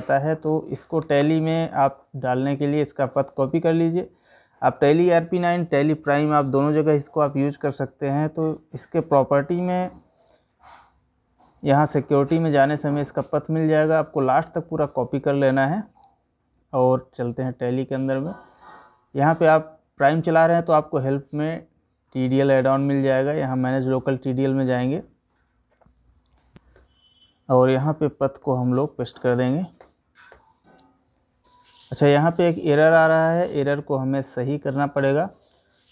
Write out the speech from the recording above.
है तो इसको टैली में आप डालने के लिए इसका पथ कॉपी कर लीजिए। आप टैली ERP9 टैली प्राइम आप दोनों जगह इसको आप यूज कर सकते हैं। तो इसके प्रॉपर्टी में यहाँ सिक्योरिटी में जाने से हमें इसका पथ मिल जाएगा। आपको लास्ट तक पूरा कॉपी कर लेना है और चलते हैं टैली के अंदर में। यहाँ पे आप प्राइम चला रहे हैं तो आपको हेल्प में TDL एड ऑन मिल जाएगा। यहाँ मैनेज लोकल TDL में जाएंगे और यहाँ पे पथ को हम लोग पेस्ट कर देंगे। अच्छा, यहाँ पे एक एरर आ रहा है, एरर को हमें सही करना पड़ेगा।